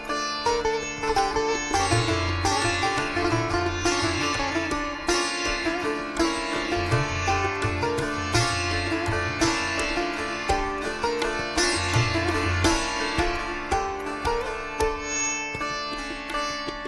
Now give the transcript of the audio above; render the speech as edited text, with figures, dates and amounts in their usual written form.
(no speech)